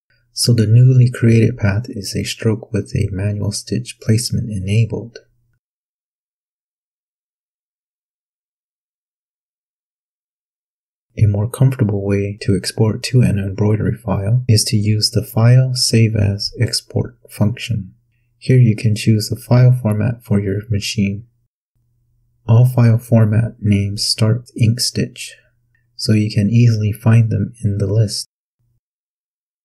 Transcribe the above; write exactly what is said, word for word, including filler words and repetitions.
So the newly created path is a stroke with a manual stitch placement enabled. A more comfortable way to export to an embroidery file is to use the File, Save As, Export function. Here you can choose the file format for your machine. All file format names start with Inkstitch, so you can easily find them in the list.